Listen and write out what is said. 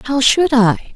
How should I?